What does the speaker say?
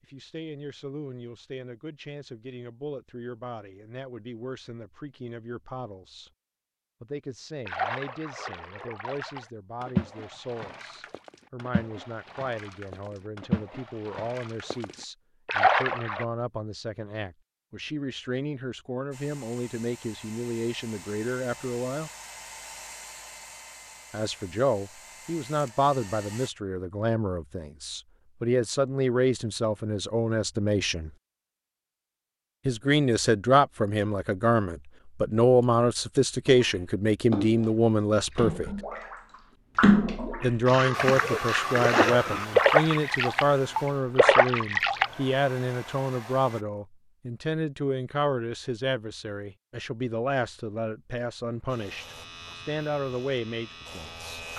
if you stay in your saloon, you'll stand a good chance of getting a bullet through your body, and that would be worse than the creaking of your paddles. But they could sing, and they did sing, with their voices, their bodies, their souls. Her mind was not quiet again, however, until the people were all in their seats, and the curtain had gone up on the second act. Was she restraining her scorn of him, only to make his humiliation the greater after a while? As for Joe, he was not bothered by the mystery or the glamour of things, but he had suddenly raised himself in his own estimation. His greenness had dropped from him like a garment, but no amount of sophistication could make him deem the woman less perfect. Then drawing forth the prescribed weapon and flinging it to the farthest corner of the saloon, he added in a tone of bravado, intended to encowardice his adversary, "I shall be the last to let it pass unpunished. Stand out of the way, matrons."